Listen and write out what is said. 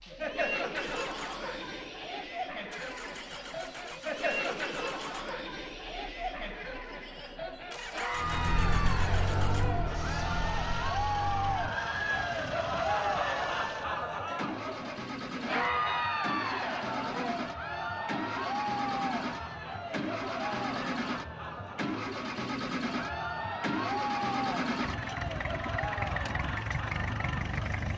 (no speech)